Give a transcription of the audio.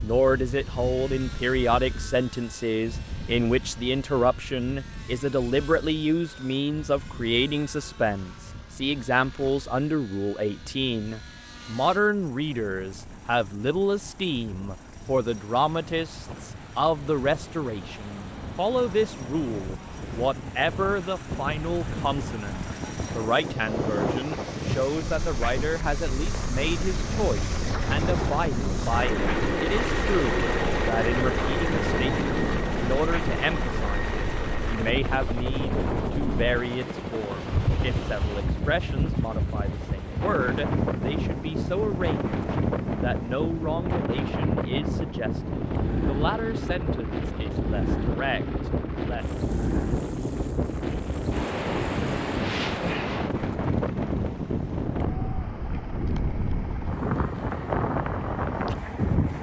nor does it hold in periodic sentences in which the interruption is a deliberately used means of creating suspense. See examples under Rule 18. Modern readers have little esteem for the dramatists of the Restoration. Follow this rule, whatever the final consonant. The right-hand version shows that the writer has at least made his choice and abided by it. It is true that in repeating a statement in order to emphasize it, you may have need to vary its form. If several expressions modify the same word, they should be so arranged that no wrong relation is suggested. The latter sentence is less direct,